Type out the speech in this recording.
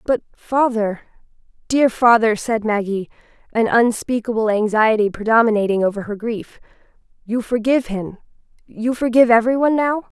"But, Father—" "Dear Father," said Maggie, an unspeakable anxiety predominating over her grief, "you forgive him. You forgive everyone now?"